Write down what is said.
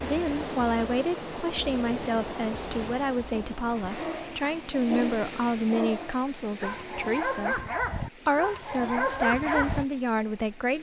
Then, while I waited, questioning myself as to what I would say to Paula, trying to remember all the many counsels of Teresa, our old servant staggered in from the yard with that great